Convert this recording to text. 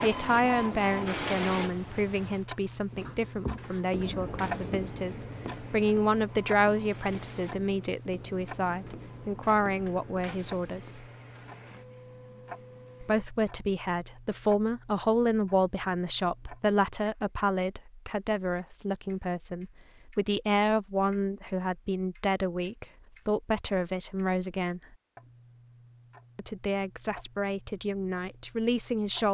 the attire and bearing of Sir Norman proving him to be something different from their usual class of visitors, bringing one of the drowsy apprentices immediately to his side, inquiring what were his orders. Both were to be had, the former a hole in the wall behind the shop, the latter a pallid, cadaverous-looking person, with the air of one who had been dead a week, thought better of it and rose again. The exasperated young knight, releasing his shoulder,